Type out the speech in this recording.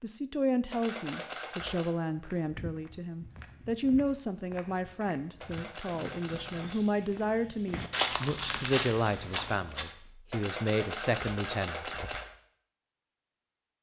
"The citoyen tells me," said Chauvelin peremptorily to him, "that you know something of my friend, the tall Englishman, whom I desire to meet." Much to the delight of his family, he was made a second lieutenant.